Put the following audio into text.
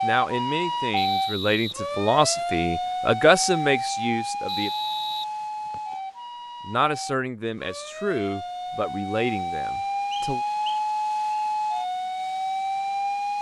Now, in many things relating to philosophy, Augustine makes use of the not asserting them as true, but relating them to